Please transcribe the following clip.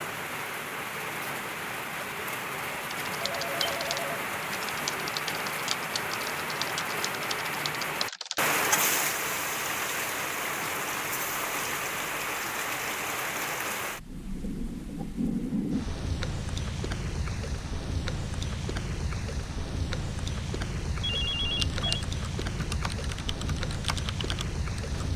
(no speech)